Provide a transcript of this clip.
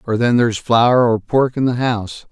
or then there's flour or pork in the house.